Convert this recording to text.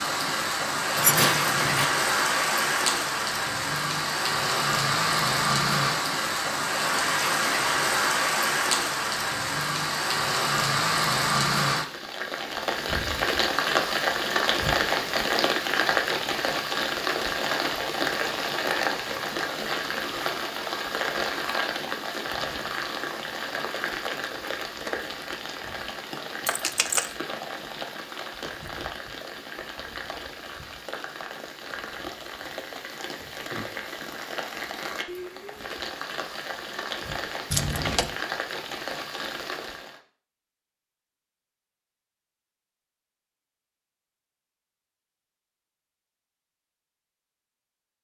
(no speech)